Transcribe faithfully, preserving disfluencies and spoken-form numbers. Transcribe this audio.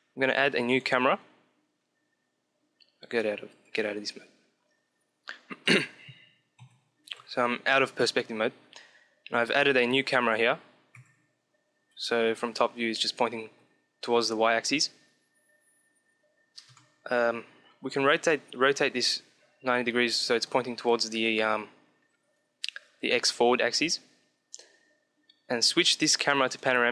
I'm going to add a new camera. I'll get out of get out of this mode. So I'm out of perspective mode, and I've added a new camera here. So from top view is just pointing towards the y-axis. Um, we can rotate rotate this ninety degrees so it's pointing towards the um, the X forward axis, and switch this camera to panoramic.